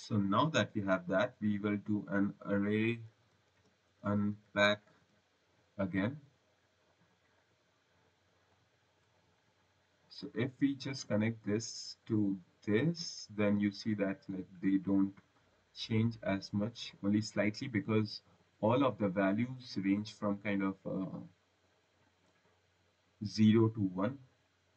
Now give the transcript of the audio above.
So now that we have that, we will do an array unpack again. So if we just connect this to this, then you see that like they don't change as much, only slightly, because all of the values range from kind of 0 to 1.